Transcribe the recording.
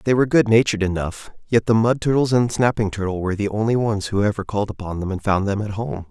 They were good-natured enough, yet the mud turtles and snapping turtle were the only ones who ever called upon them and found them at home.